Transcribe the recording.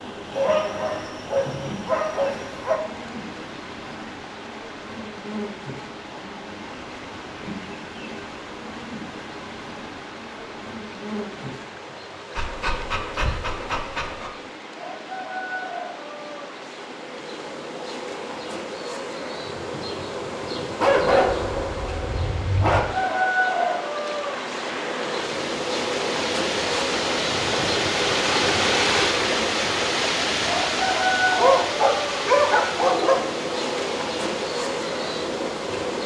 (no speech)